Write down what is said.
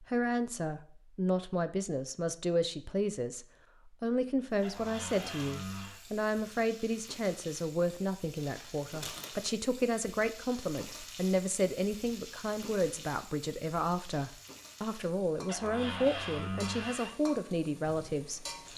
Her answer, "Not my business, must do as she pleases," only confirms what I said to you, and I am afraid Biddy's chances are worth nothing in that quarter. But she took it as a great compliment, and never said anything but kind words about Bridget ever after. After all, it was her own fortune, and she has a horde of needy relatives.